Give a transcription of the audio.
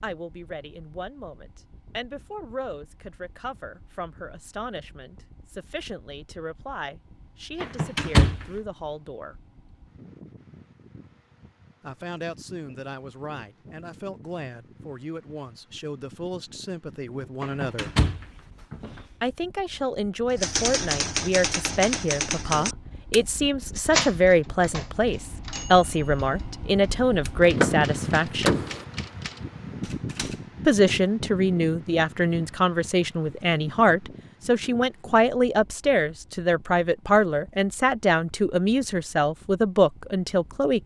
I will be ready in 1 moment." And before Rose could recover from her astonishment sufficiently to reply, she had disappeared through the hall door. I found out soon that I was right, and I felt glad, for you at once showed the fullest sympathy with one another. "I think I shall enjoy the fortnight we are to spend here, Papa. It seems such a very pleasant place," Elsie remarked in a tone of great satisfaction. Position to renew the afternoon's conversation with Annie Hart, so she went quietly upstairs to their private parlor and sat down to amuse herself with a book until Chloe